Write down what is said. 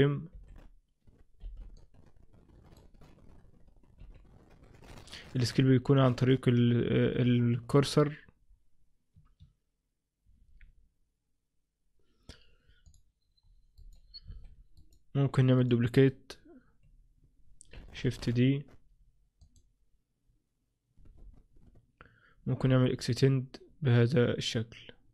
السكيل بيكون عن طريق الكورسر. ممكن نعمل دوبليكيت شيفت دي، ممكن نعمل اكستند بهذا الشكل.